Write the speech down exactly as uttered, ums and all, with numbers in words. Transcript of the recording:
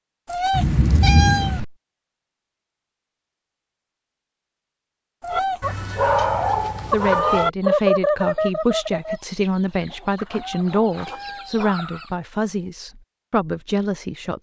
The red-beard in a faded khaki bush jacket sitting on the bench by the kitchen door, surrounded by fuzzies. A throb of jealousy shot